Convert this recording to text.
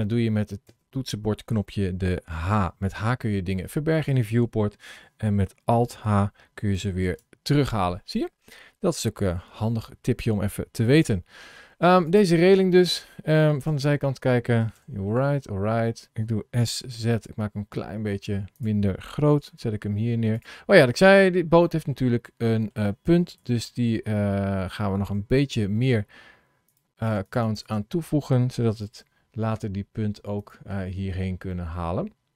Dan doe je met het toetsenbordknopje de H. Met H kun je dingen verbergen in een viewport. En met Alt-H kun je ze weer terughalen. Zie je? Dat is ook een handig tipje om even te weten. Deze reling dus. Van de zijkant kijken. Alright. Ik doe SZ. Ik maak hem een klein beetje minder groot. Dan zet ik hem hier neer. Oh ja, ik zei, die boot heeft natuurlijk een punt. Dus die gaan we nog een beetje meer counts aan toevoegen. Zodat het later die punt ook hierheen kunnen halen.